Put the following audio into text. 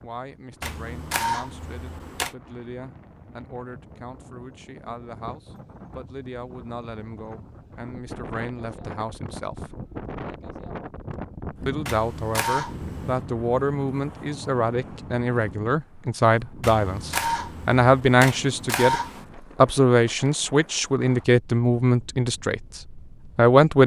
why Mr. Brain remonstrated with Lydia and ordered Count Ferrucci out of the house, but Lydia would not let him go, and Mr. Brain left the house himself. Little doubt, however, that the water movement is erratic and irregular inside the islands, and I have been anxious to get observations which will indicate the movement in the strait. I went with